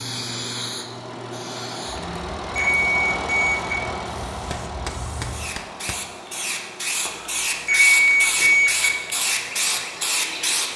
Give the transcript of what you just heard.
(no speech)